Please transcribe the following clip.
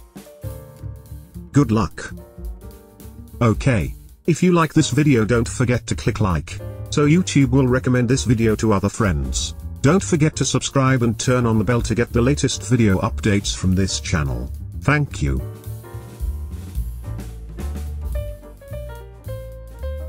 Good luck. Okay. If you like this video, don't forget to click like, so YouTube will recommend this video to other friends. Don't forget to subscribe and turn on the bell to get the latest video updates from this channel. Thank you.